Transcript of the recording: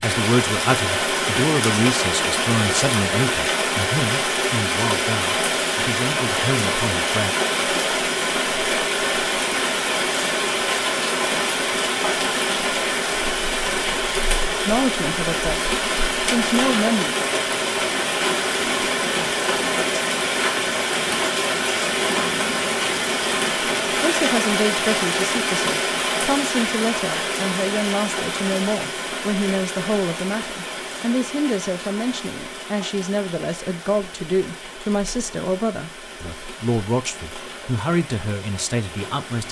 As the words were uttered, the door of the recess was thrown suddenly open, and him, in wild bow, with his ankles home upon his back. Acknowledgement of effect, since no memory. Joseph has engaged Betty to secrecy, promising to let her and her young master to know more when he knows the whole of the matter, and this hinders her from mentioning it, as she is nevertheless agog to do, to my sister or brother. Lord Rochford, who hurried to her in a state of the utmost